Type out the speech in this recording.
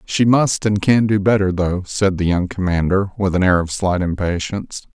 "She must and can do better, though," said the young commander, with an air of slight impatience.